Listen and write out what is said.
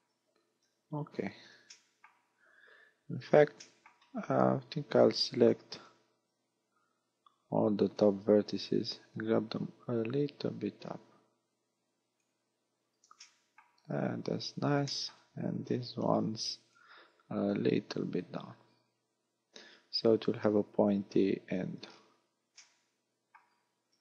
Okay. In fact, I think I'll select all the top vertices, grab them a little bit up. And that's nice. And these ones a little bit down. So it will have a pointy end.